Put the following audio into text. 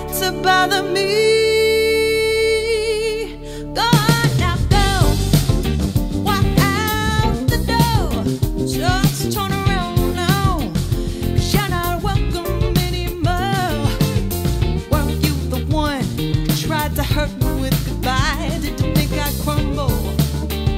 to bother me. Go on now, go. Walk out the door. Just turn around now, 'cause you're not welcome anymore. Were you the one who tried to hurt me with goodbye? Did you think I'd crumble?